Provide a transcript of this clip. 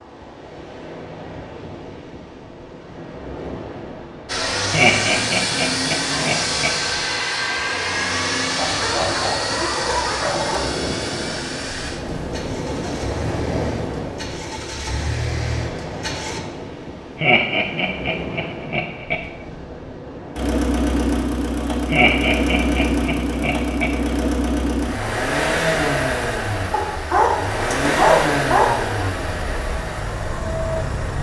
(no speech)